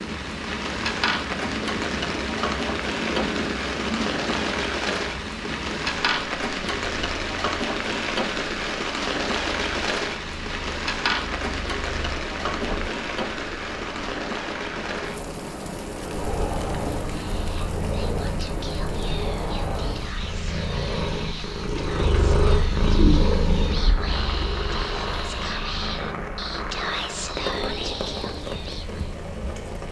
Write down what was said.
(no speech)